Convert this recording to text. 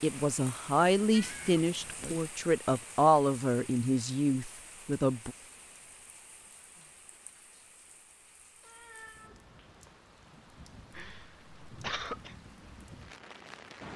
It was a highly finished portrait of Oliver in his youth, with a...